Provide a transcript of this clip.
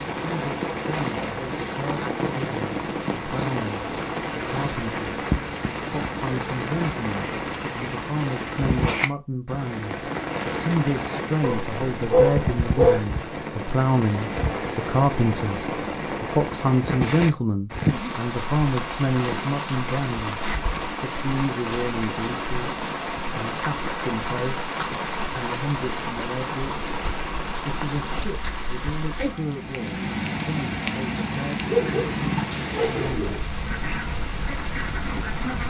It seemed strange to hold the dead in the living, the ploughmen, the carpenters, the fox-hunting gentlemen, and the farmers smelling of mutton brandy, the peas were warm and juicy, and the cassocks in place, and the Hendricks in the library. It was a ship with all its crew aboard, strong to hold the dead, the living, the ploughmen.